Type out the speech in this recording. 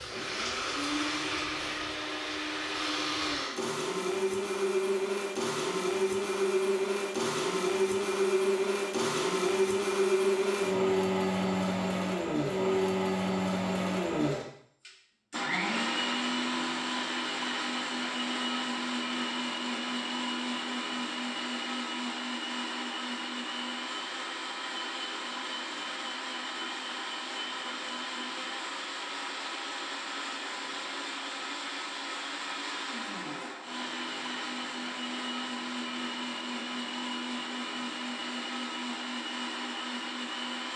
(no speech)